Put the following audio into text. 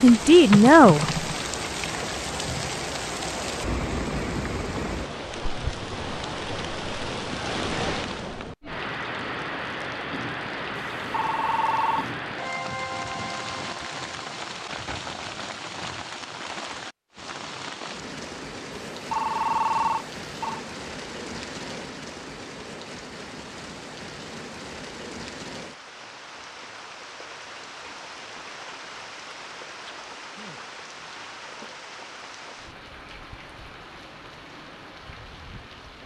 Indeed, no.